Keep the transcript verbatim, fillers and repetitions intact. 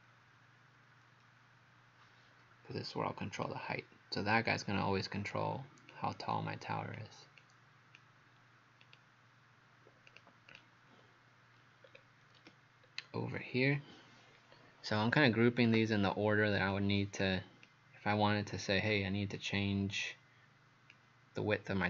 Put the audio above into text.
This is where I'll control the height. So that guy's going to always control how tall my tower is. Over here. So I'm kind of grouping these in the order that I would need to, if I wanted to say, hey, I need to change the width of my